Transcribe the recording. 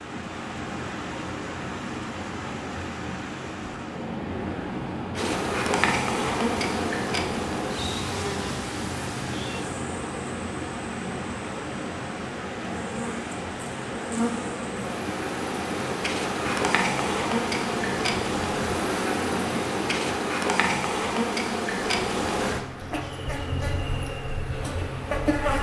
(no speech)